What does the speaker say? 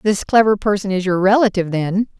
This clever person is your relative then.